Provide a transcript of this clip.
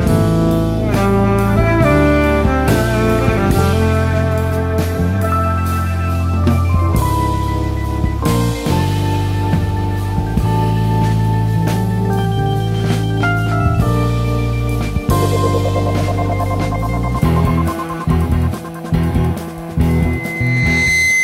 (no speech)